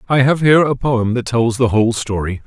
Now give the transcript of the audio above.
I have here a poem that tells the whole story.